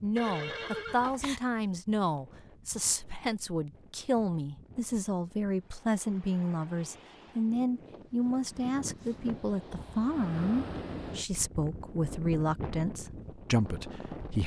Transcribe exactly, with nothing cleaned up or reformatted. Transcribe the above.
No, a thousand times no. Suspense would kill me. This is all very pleasant being lovers, and then you must ask the people at the farm. She spoke with reluctance. Jump it. He